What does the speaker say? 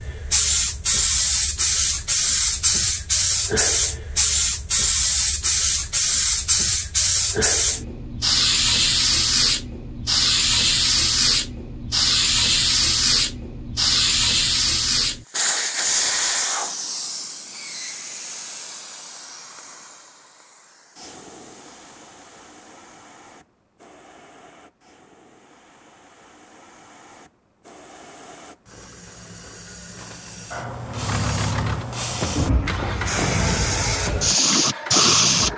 (no speech)